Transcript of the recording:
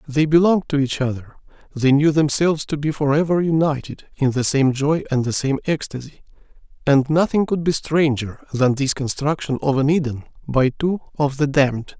They belonged to each other. They knew themselves to be forever united in the same joy and the same ecstasy. And nothing could be stranger than this construction of an Eden by two of the damned.